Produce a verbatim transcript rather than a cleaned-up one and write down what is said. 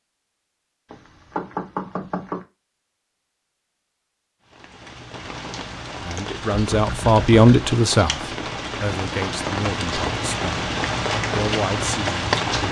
And it runs out far beyond it to the south, over against the northern part of Spain, where wide seas